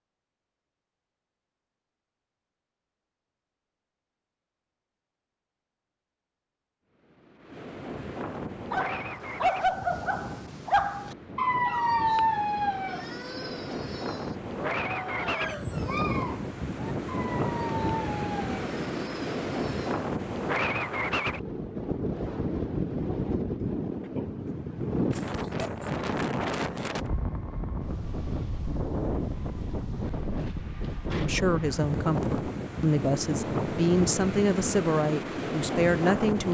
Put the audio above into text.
ensure his own comfort. Omnibus is being something of a sybarite who spared nothing to